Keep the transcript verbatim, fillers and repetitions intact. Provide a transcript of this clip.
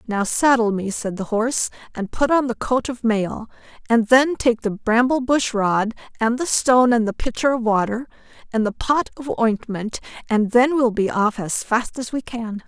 "Now saddle me," said the horse, "and put on the coat of mail, and then take the bramble bush rod, and the stone, and the pitcher of water, and the pot of ointment, and then we'll be off as fast as we can."